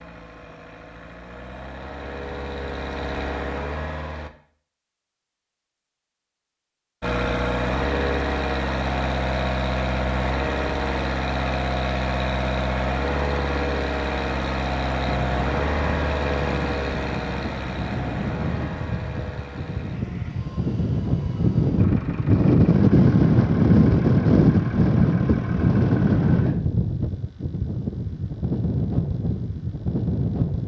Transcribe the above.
(no speech)